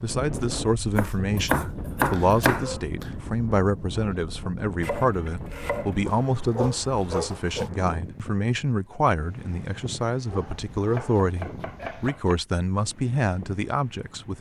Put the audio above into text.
Besides this source of information, the laws of the state, framed by representatives from every part of it, will be almost of themselves a sufficient guide. Information required in the exercise of a particular authority. Recourse then must be had to the objects within